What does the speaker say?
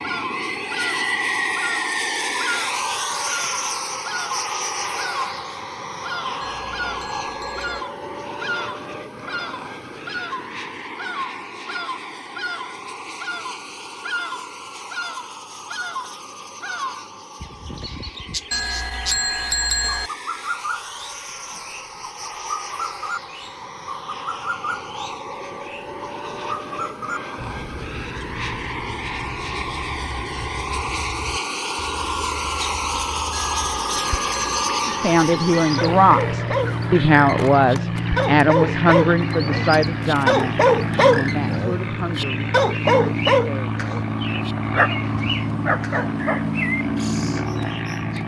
Found it here in the rocks. See how it was. Adam was hungering for the sight of Dinah, and that sort of hunger.